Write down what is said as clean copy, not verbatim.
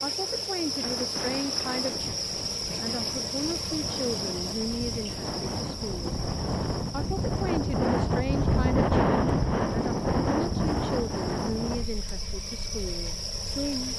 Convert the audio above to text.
I got acquainted with a strange kind of cat and offered one or two children whom he is interested to school. I got acquainted with a strange kind of cat and offered one or two children whom he is interested to school.